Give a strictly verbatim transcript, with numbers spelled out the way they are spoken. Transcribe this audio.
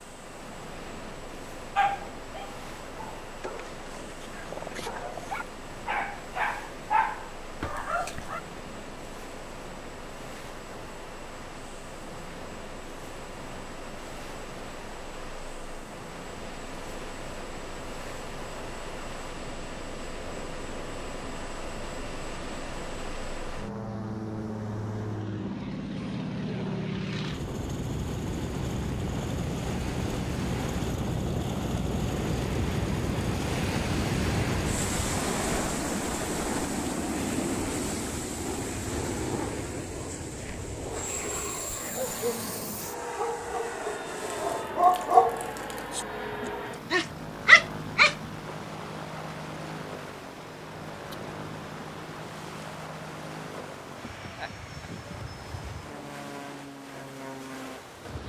(no speech)